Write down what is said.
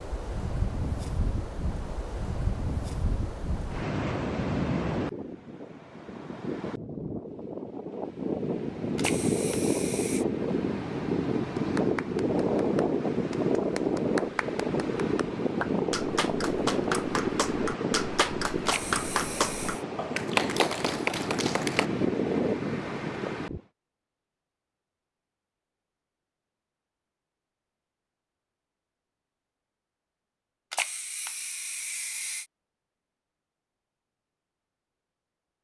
(no speech)